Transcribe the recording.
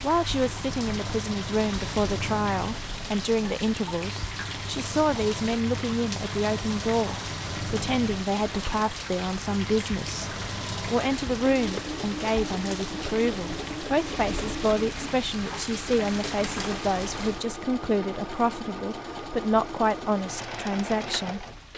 While she was sitting in the prisoner's room before the trial, and during the intervals, she saw these men looking in at the open door, pretending they had to pass there on some business, or enter the room and gaze on her with approval. Both faces bore the expression which you see on the faces of those who have just concluded a profitable but not quite honest transaction.